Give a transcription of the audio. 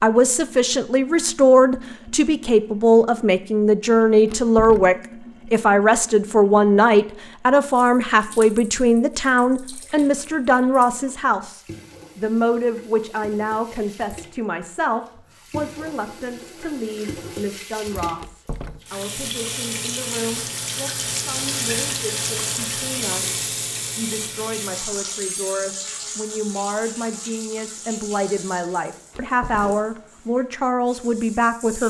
I was sufficiently restored to be capable of making the journey to Lerwick if I rested for one night at a farm halfway between the town and Mr. Dunross's house. The motive which I now confess to myself was reluctance to leave Miss Dunross. Our positions in the room left some little distance between us. You destroyed my poetry, Doris, when you marred my genius and blighted my life. For a half hour, Lord Charles would be back with her